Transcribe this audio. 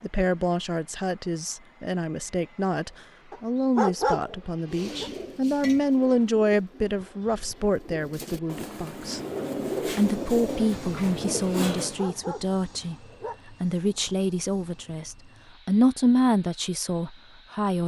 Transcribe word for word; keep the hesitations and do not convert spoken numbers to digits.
The Père Blanchard's hut is, and I mistake not, a lonely spot upon the beach, and our men will enjoy a bit of rough sport there with the wounded fox. And the poor people whom he saw in the streets were dirty, and the rich ladies overdressed, and not a man that she saw, high or